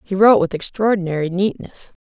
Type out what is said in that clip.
He wrote with extraordinary neatness.